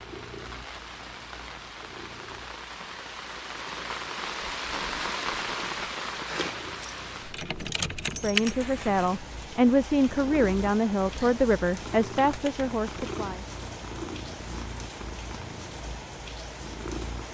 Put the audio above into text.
Sprang into her saddle, and was seen careering down the hill toward the river as fast as her horse could fly.